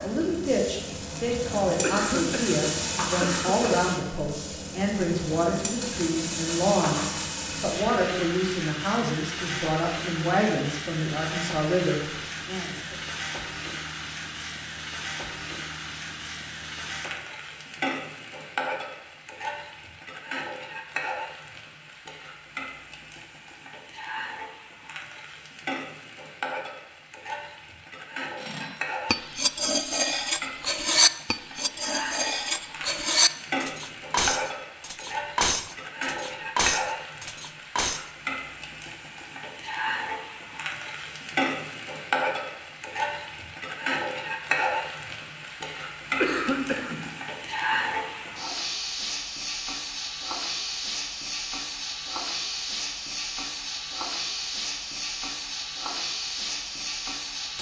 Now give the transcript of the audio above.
A little ditch, they call it acequia, runs all around the post, and brings water to the streets and lawns, but water for use in the houses is brought up in wagons from the Arkansas River and